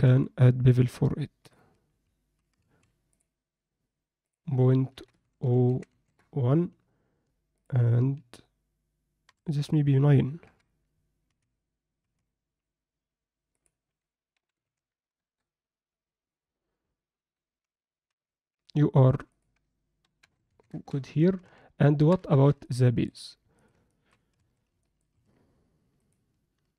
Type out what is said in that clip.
can add bevel for it. 0.01 and this may be 9. You are good here. And what about the base?